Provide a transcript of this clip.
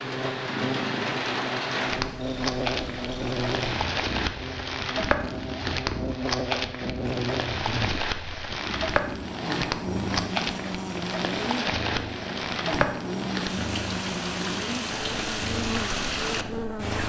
(no speech)